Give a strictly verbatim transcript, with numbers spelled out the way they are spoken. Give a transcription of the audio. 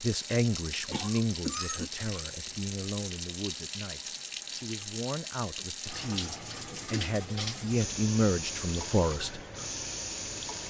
This anguish was mingled with her terror at being alone in the woods at night. She was worn out with fatigue, and had not yet emerged from the forest.